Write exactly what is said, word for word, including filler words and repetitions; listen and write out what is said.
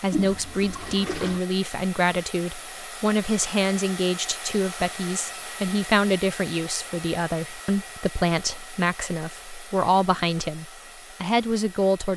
as Noakes breathed deep in relief and gratitude. One of his hands engaged two of Becky's, and he found a different use for the other. The plant, Maxineff, were all behind him. Ahead was a goal toward